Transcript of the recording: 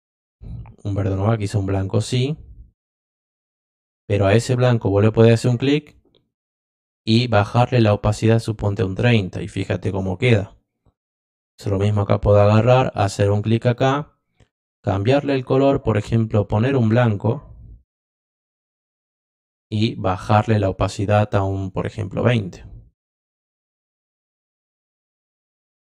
Un verde normal, quizá un blanco sí. Pero a ese blanco vos le podés hacer un clic y bajarle la opacidad, suponte un 30. Y fíjate cómo queda. Es lo mismo acá, puedo agarrar, hacer un clic acá, cambiarle el color, por ejemplo, poner un blanco y bajarle la opacidad a un, por ejemplo, 20.